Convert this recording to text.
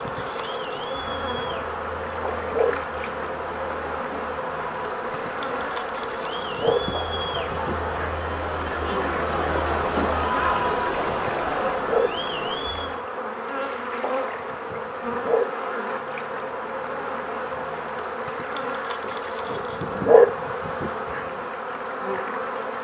(no speech)